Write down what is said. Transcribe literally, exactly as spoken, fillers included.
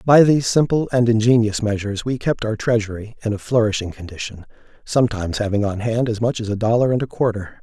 By these simple and ingenious measures, we kept our treasury in a flourishing condition, sometimes having on hand as much as a dollar and a quarter.